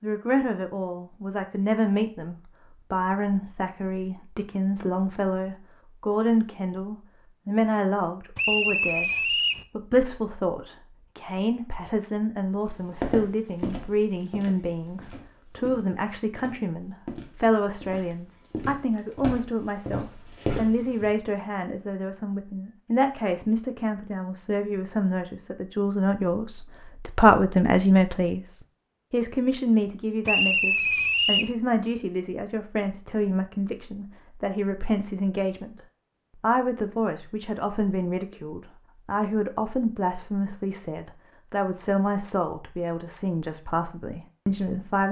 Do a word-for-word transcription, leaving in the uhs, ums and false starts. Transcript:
The regret of it all was I could never meet them Byron, Thackeray, Dickens, Longfellow, Gordon, Kendall, the men I loved, all were dead. But blissful thought! Caine, Paterson, and Lawson were still living, breathing human beings, two of them actually countrymen, fellow Australians. I think I could almost do it myself. And Lizzie raised her hand as though there were some whip in it. In that case Mister Camperdown will serve you with some notice that the jewels are not yours. Depart with them as you may please. He has commissioned me to give you that message, and it is my duty, Lizzie, as your friend, to tell you my conviction that he repents his engagement. I with the voice which had often been ridiculed, I who had often blasphemously said that I would sell my soul to be able to sing just passably. Benjamin five